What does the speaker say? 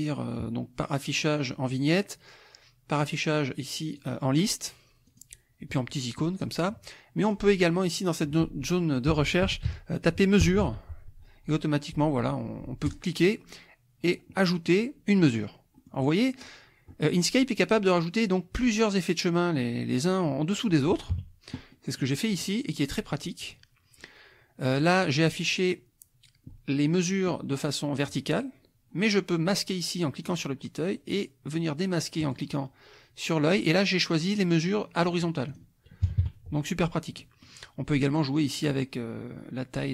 donc par affichage en vignette, par affichage ici en liste, et puis en petits icônes comme ça. Mais on peut également ici dans cette zone de recherche taper mesure, et automatiquement voilà, on peut cliquer et ajouter une mesure. Alors vous voyez, Inkscape est capable de rajouter donc plusieurs effets de chemin les uns en dessous des autres. C'est ce que j'ai fait ici et qui est très pratique. Là j'ai affiché les mesures de façon verticale, mais je peux masquer ici en cliquant sur le petit œil et venir démasquer en cliquant sur l'œil, et là j'ai choisi les mesures à l'horizontale. Donc super pratique. On peut également jouer ici avec la taille